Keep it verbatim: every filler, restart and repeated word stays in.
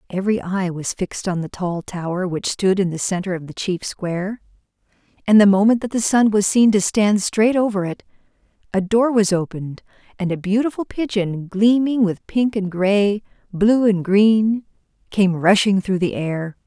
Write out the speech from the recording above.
Every eye was fixed on the tall tower which stood in the center of the chief square, and the moment that the sun was seen to stand straight over it, a door was opened, and a beautiful pigeon, gleaming with pink and gray, blue and green, came rushing through the air.